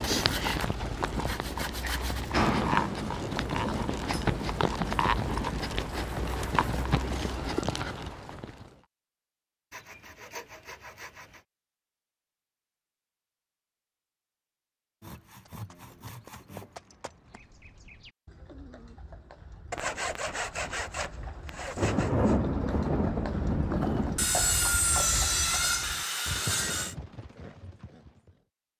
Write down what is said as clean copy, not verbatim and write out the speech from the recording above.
(no speech)